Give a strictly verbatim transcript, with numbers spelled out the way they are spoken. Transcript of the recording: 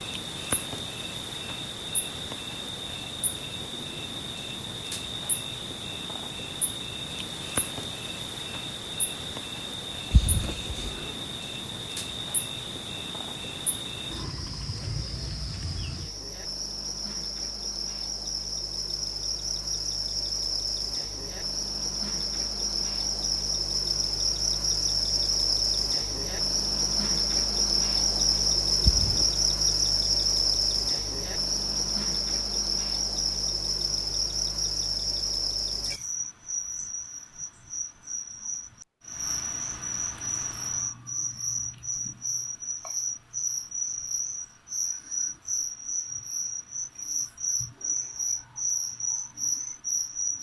(no speech)